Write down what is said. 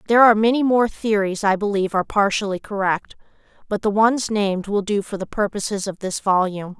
There are many more theories I believe are partially correct, but the ones named will do for the purposes of this volume.